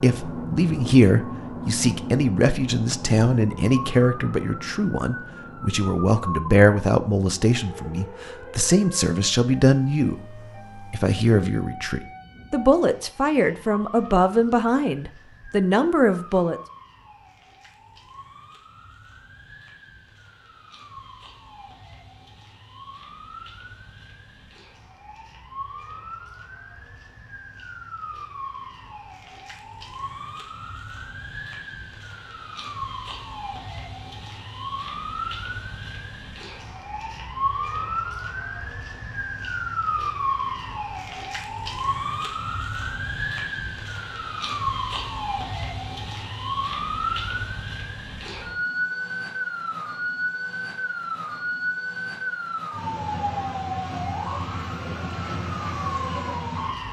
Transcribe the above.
If, leaving here, you seek any refuge in this town in any character but your true one, which you are welcome to bear without molestation from me, the same service shall be done you, if I hear of your retreat. The bullets fired from above and behind. The number of bullets...